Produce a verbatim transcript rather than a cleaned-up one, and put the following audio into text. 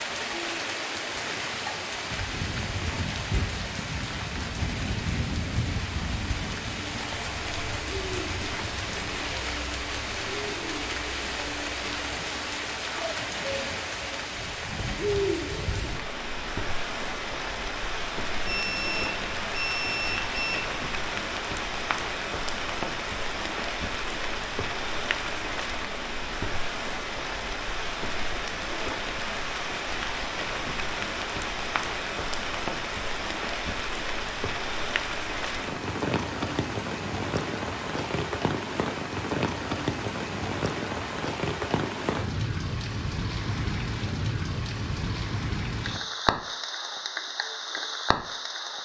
(no speech)